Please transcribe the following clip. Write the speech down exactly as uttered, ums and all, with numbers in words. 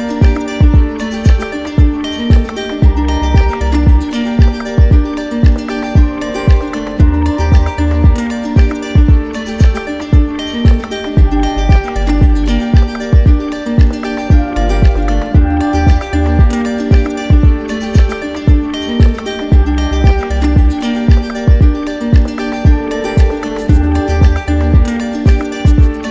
(no speech)